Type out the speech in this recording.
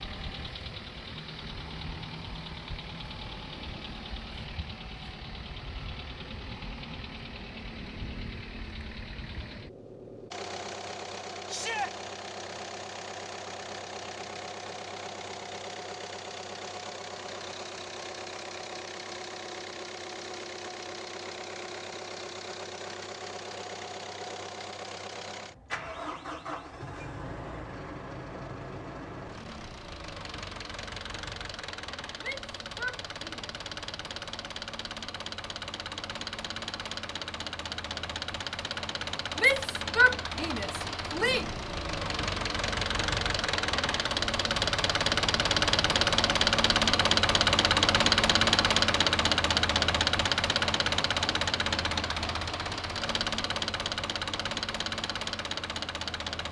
(no speech)